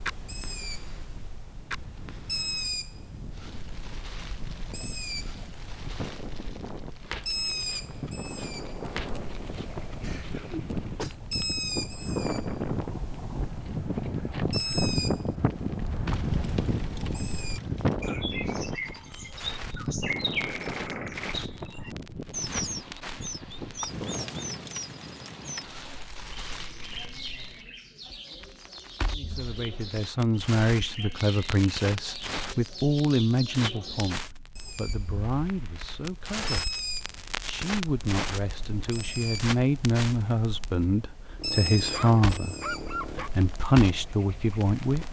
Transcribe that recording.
Celebrated their son's marriage to the clever princess with all imaginable pomp, but the bride was so clever. She would not rest until she had made known her husband to his father and punished the wicked White Witch.